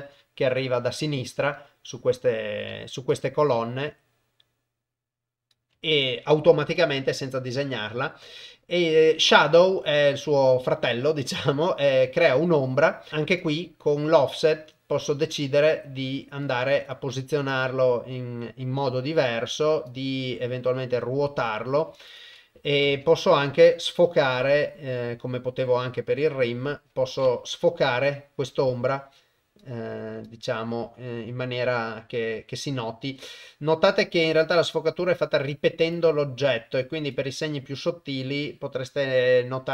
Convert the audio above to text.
che arriva da sinistra su queste colonne, e automaticamente senza disegnarla. E Shadow è il suo fratello, diciamo, crea un'ombra. Anche qui con l'offset posso decidere di andare a posizionarlo in modo diverso, di eventualmente ruotarlo, e posso anche sfocare, come potevo anche per il rim, posso sfocare quest'ombra diciamo in maniera che si noti. Notate che in realtà la sfocatura è fatta ripetendo l'oggetto, e quindi per i segni più sottili potreste notare